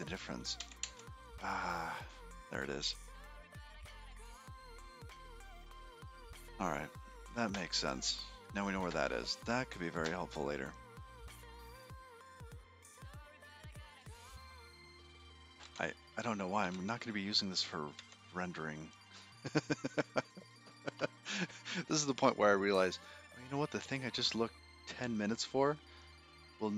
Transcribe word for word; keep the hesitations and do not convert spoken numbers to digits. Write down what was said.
the difference. Ah, there it is. All right, that makes sense. Now we know where that is. That could be very helpful later. I, I don't know why. I'm not going to be using this for rendering. This is the point where I realize, oh, you know what, the thing I just looked ten minutes for